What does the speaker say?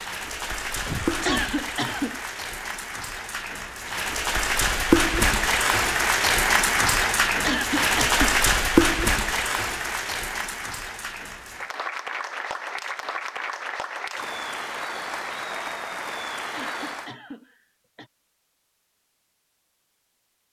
(no speech)